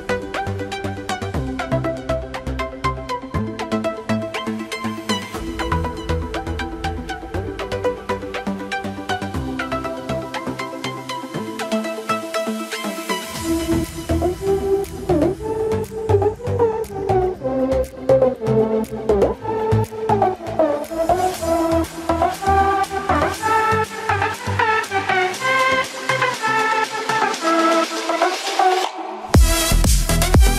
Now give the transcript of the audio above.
(no speech)